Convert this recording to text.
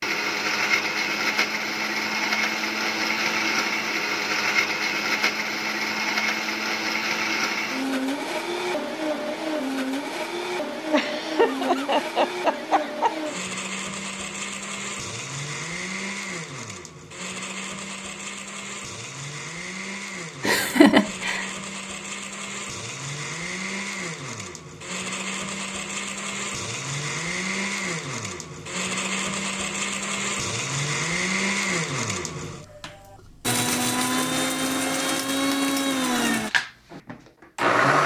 (no speech)